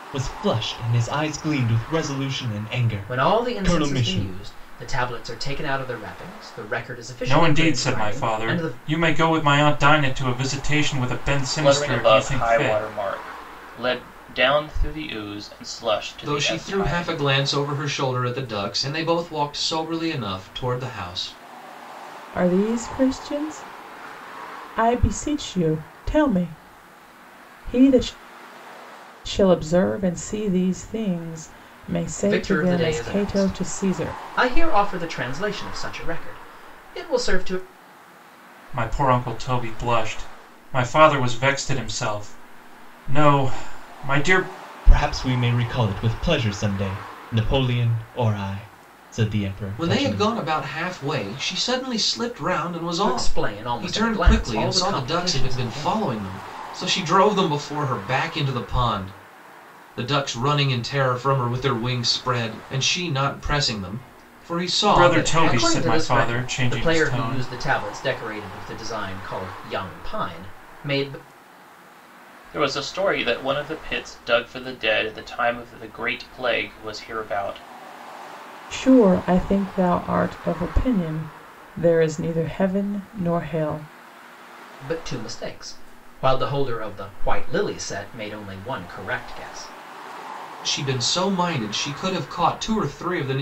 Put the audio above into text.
was flushed and his eyes gleamed with resolution and anger. When all the incense has been used, the tablets are taken out of their wrappings. The record is officially... No, indeed, said my father. You may go with my Aunt Dinah to a visitation with a Ben Sinister if you think fit. High-water mark led down through the ooze and slush to the... Though she threw half a glance over her shoulder at the ducks, and they both walked soberly enough toward the house. Are these Christians? I beseech you, tell me. He that shall observe and see these things may say to them as Cato to Caesar. I here offer the translation of such a record. It will serve to... My poor Uncle Toby blushed. My father was vexed at himself. No, my dear... Perhaps we may recall it with pleasure some day, Napoleon or I, said the Emperor. When they had gone about halfway, she suddenly slipped round and was off. Explain almost. He turned quickly and saw the ducks had been following them, so she drove them before her back into the pond. The ducks running in terror from her with their wings spread, and she not pressing them, for he saw Brother Toby, said my father, changing his tone. The player who used the tablets decorated with the design called Young Pine made... There was a story that one of the pits dug for the dead at the time of the Great Plague was hereabout. Sure, I think thou art of opinion. There is neither heaven nor hell. But 2 mistakes, while the holder of the White Lily set made only 1 correct guess. She'd been so minded she could have caught 2 or 3 of the